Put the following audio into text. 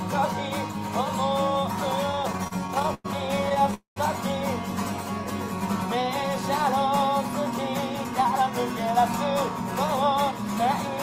(no speech)